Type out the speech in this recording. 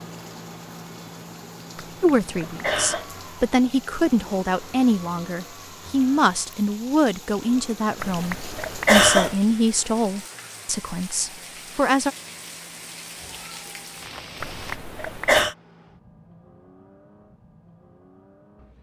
There were 3 weeks, but then he couldn't hold out any longer. He must and would go into that room, and so in he stole. Consequence, for as our